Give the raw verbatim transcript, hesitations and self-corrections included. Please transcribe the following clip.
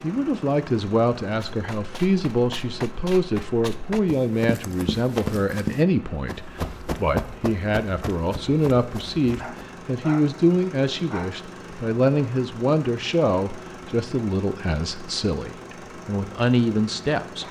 He would have liked as well to ask her how feasible she supposed it for a poor young man to resemble her at any point, but he had, after all, soon enough perceived that he was doing as she wished by letting his wonder show just a little as silly. And with uneven steps,